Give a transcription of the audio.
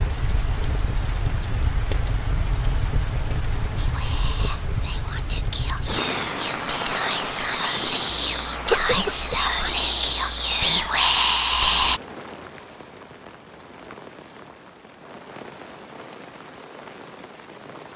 (no speech)